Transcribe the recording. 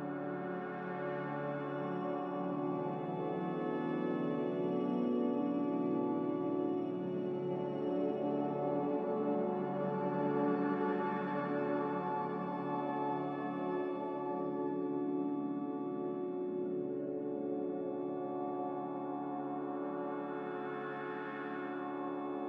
(no speech)